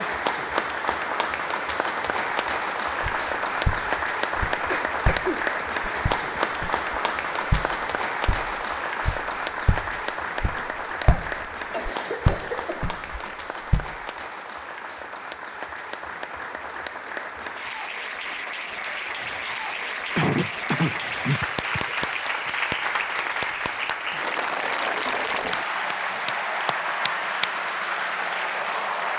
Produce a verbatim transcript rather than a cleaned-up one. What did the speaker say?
(no speech)